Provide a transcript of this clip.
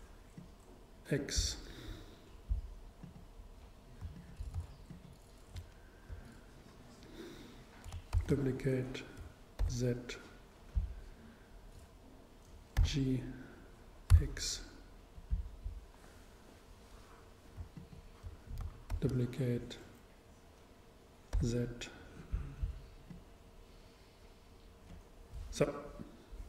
x duplicate z g x duplicate z. So